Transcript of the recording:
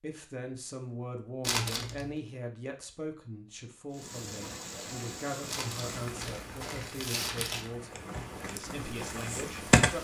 If then some word warmer than any he had yet spoken should fall from him, he would gather from her answer what her feelings were towards him. This impious language